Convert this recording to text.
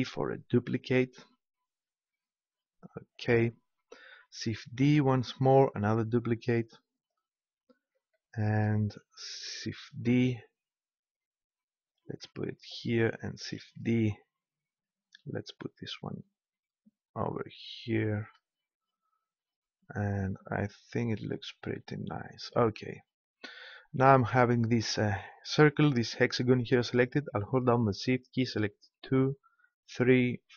for a duplicate. Okay, Shift-D once more, another duplicate, and Shift-D, let's put it here, and Shift-D, let's put this one over here, and I think it looks pretty nice. Okay, now I'm having this circle, this hexagon here selected. I'll hold down the Shift key, select 2, 3,